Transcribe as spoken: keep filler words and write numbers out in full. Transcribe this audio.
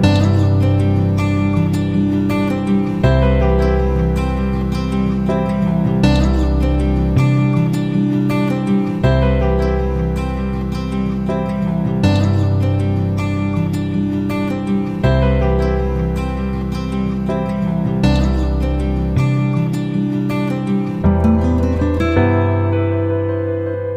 (no speech)